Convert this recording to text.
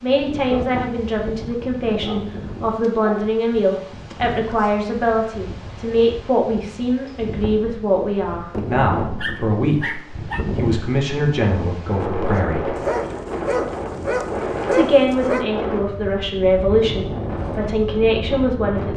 Many times I have been driven to the confession of the blundering Emile. It requires ability to make what we've seen agree with what we are. Now, for a week, he was Commissioner General of Gopher Prairie. It again was an echo of the Russian Revolution, but in connection with one of its